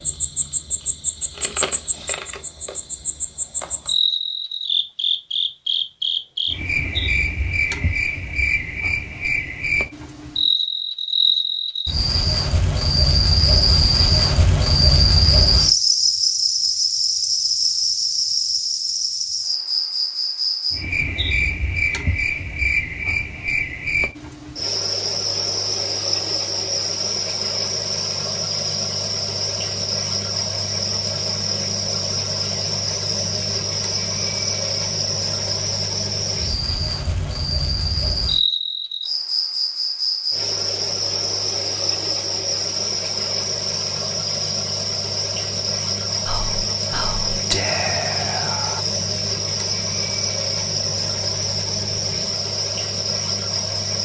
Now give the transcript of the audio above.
(no speech)